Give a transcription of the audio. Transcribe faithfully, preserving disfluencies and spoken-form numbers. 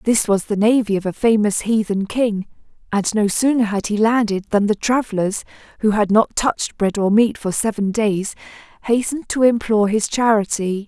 This was the navy of a famous heathen king, and no sooner had he landed than the travellers, who had not touched bread or meat for seven days, hastened to implore his charity.